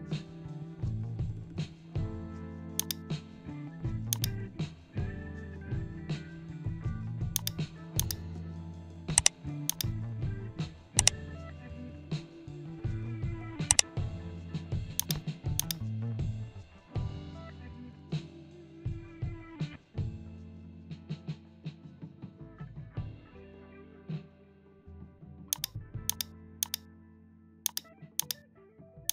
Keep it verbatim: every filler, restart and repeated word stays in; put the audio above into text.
(no speech)